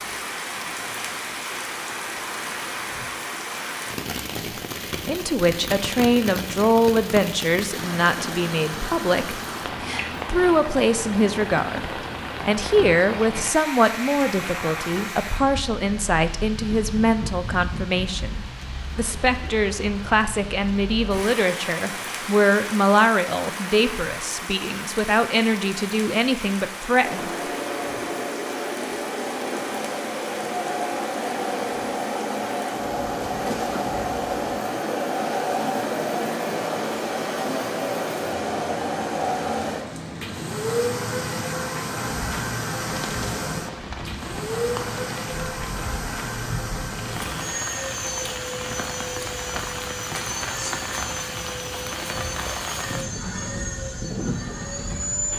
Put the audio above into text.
into which a train of droll adventures, not to be made public, threw a place in his regard, and here, with somewhat more difficulty, a partial insight into his mental conformation. The specters in classic and medieval literature were malarial, vaporous beings without energy to do anything but threaten.